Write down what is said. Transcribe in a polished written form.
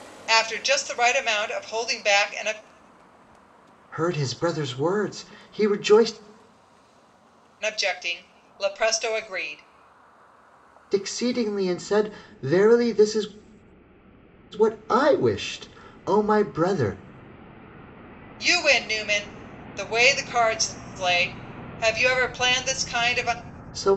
after just the right amount of holding back and heard his brother's words. He rejoiced. Objecting, Lepresto agreed exceedingly and said, "Verily, this is what I wished. Oh, my brother." "You win, Newman. The way the cards lay. Have you ever planned this kind of a..." So